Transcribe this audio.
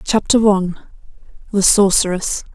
Chapter 1. The Sorceress.